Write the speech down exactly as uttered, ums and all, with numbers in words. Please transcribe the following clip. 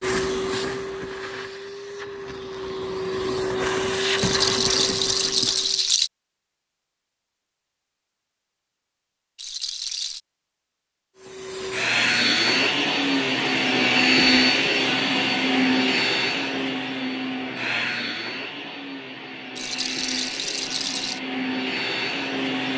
(no speech)